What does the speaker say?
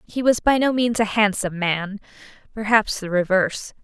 He was by no means a handsome man, perhaps the reverse.